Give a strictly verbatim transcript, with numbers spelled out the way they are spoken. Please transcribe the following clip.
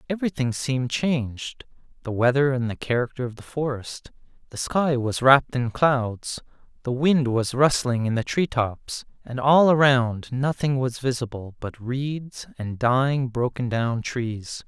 Everything seemed changed. The weather and the character of the forest. The sky was wrapped in clouds. The wind was rustling in the treetops, and all around nothing was visible but reeds and dying, broken-down trees.